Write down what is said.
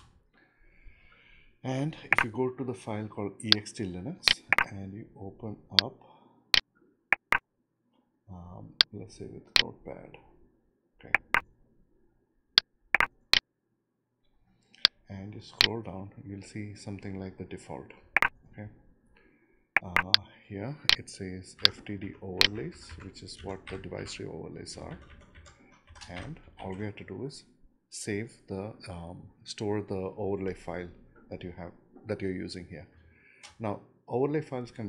And if you go to the file called ext-linux and you open up, let's say with Notepad, okay, and you scroll down, you'll see something like the default. Okay, here it says FTD overlays, which is what the device tree overlays are, and all we have to do is save the store the overlay file that you're using here. Now overlay files can